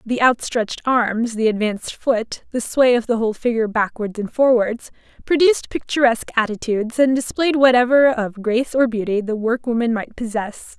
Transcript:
The outstretched arms, the advanced foot, the sway of the whole figure backwards and forwards, produced picturesque attitudes and displayed whatever of grace or beauty the workwoman might possess.